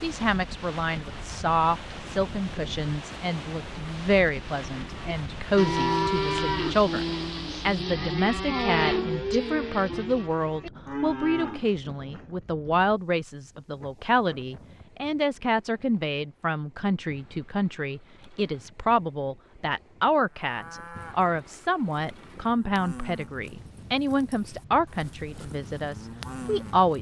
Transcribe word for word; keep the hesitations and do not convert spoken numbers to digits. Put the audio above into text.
These hammocks were lined with soft, silken cushions and looked very pleasant and cozy to the sleeping children. As the domestic cat in different parts of the world will breed occasionally with the wild races of the locality, and as cats are conveyed from country to country, it is probable that our cats are of somewhat compound pedigree. Anyone comes to our country to visit us, we always